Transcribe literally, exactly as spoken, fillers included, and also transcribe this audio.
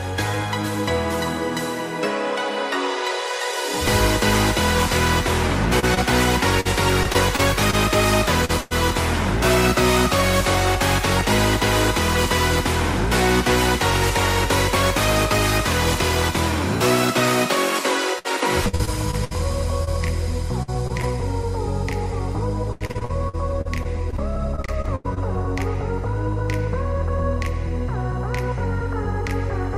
(no speech)